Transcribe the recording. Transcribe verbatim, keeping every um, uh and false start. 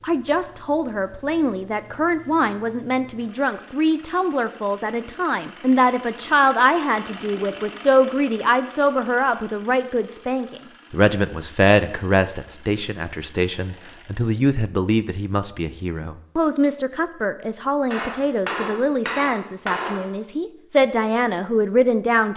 I just told her plainly that currant wine wasn't meant to be drunk three tumblerfuls at a time, and that if a child I had to do with was so greedy, I'd sober her up with a right good spanking. The regiment was fed and caressed at station after station until the youth had believed that he must be a hero. "Suppose Mister Cuthbert is hauling potatoes to the Lily Sands this afternoon, is he?" said Diana, who had ridden down